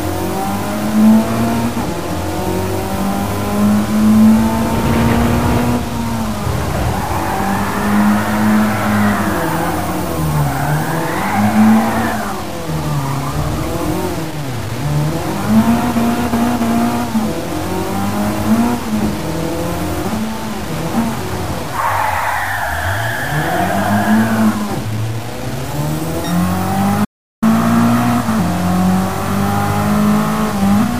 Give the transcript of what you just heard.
(no speech)